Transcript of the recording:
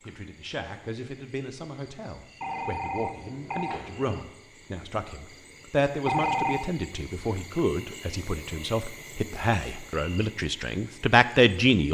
He treated the shack as if it had been a summer hotel, where he could walk in and he'd get a room. Now it struck him that there was much to be attended to before he could, as he put it to himself, hit the hay. Their own military strength to back their genial